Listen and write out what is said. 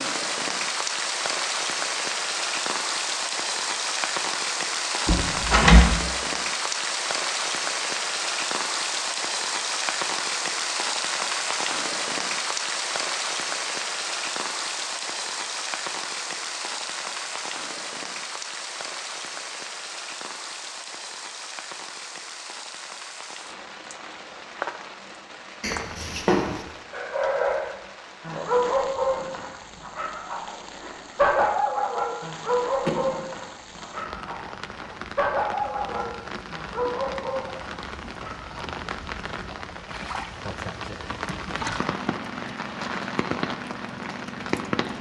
(no speech)